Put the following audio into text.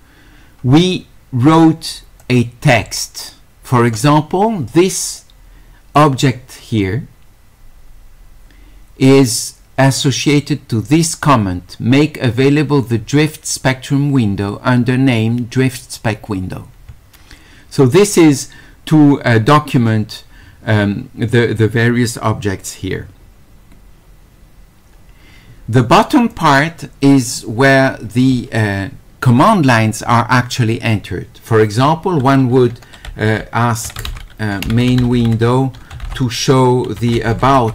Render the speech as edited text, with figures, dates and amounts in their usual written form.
we wrote a text. For example, this object here is associated to this comment: make available the drift spectrum window under name drift spec window. So this is to document the various objects here. The bottom part is where the command lines are actually entered. For example, one would ask main window to show the about